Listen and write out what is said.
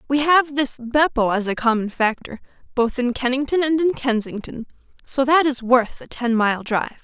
We have this Beppo as a common factor, both in Kennington and in Kensington, so that is worth a 10-mile drive.